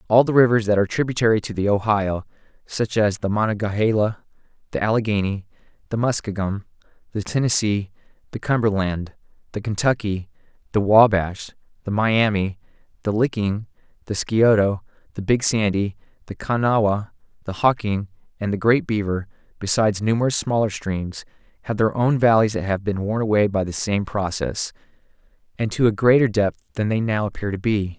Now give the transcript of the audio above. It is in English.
All the rivers that are tributary to the Ohio, such as the Monongahela, the Allegheny, the Muskingum, the Tennessee, the Cumberland, the Kentucky, the Wabash, the Miami, the Licking, the Scioto, the Big Sandy, the Kanawha, the Hocking, and the Great Beaver, besides numerous smaller streams, have their own valleys that have been worn away by the same process, and to a greater depth than they now appear to be.